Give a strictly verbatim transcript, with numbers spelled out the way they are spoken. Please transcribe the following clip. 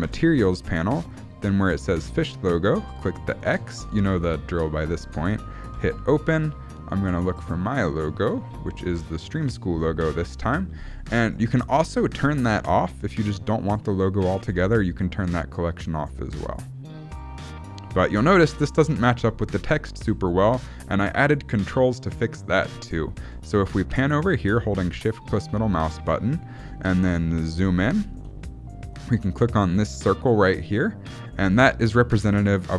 materials panel, then where it says fish logo, click the X. You know the drill by this point. Hit open. I'm going to look for my logo, which is the Stream School logo this time. And you can also turn that off. If you just don't want the logo altogether, you can turn that collection off as well. But you'll notice this doesn't match up with the text super well, and I added controls to fix that too. So if we pan over here holding shift plus middle mouse button and then zoom in, we can click on this circle right here, and that is representative of